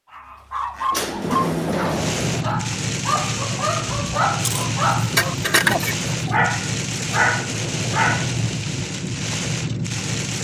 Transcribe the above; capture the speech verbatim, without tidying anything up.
(no speech)